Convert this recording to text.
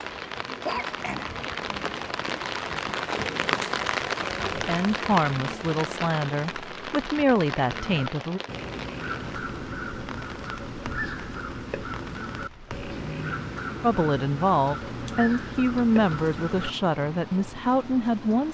And harmless little slander, with merely that taint of a... trouble it involved, and he remembered with a shudder that Miss Houghton had once